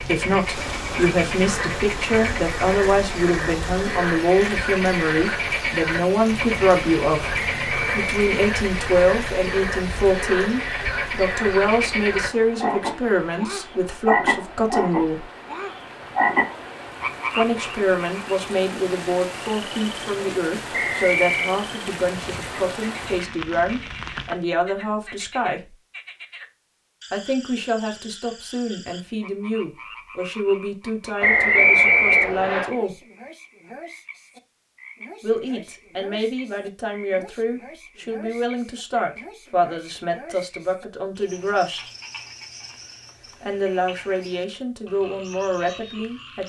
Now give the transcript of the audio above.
If not, you have missed a picture that otherwise would have been hung on the walls of your memory that no one could rob you of. Between 1812 and 1814, Dr. Wells made a series of experiments with flocks of cotton wool. One experiment was made with a board 4 feet from the earth, so that half of the bunches of cotton faced the ground and the other half the sky. I think we shall have to stop soon and feed the mule, or she will be too tired to get us across the line at all. We'll eat, and maybe by the time we are through, she'll be willing to start. Father De Smet tossed the bucket onto the grass and allows radiation to go on more rapidly at